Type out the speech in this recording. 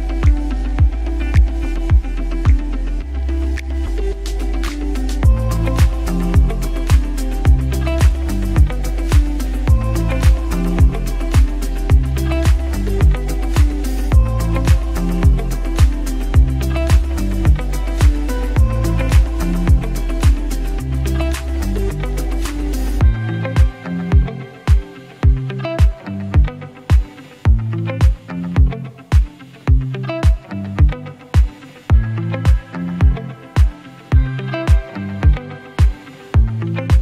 (no speech)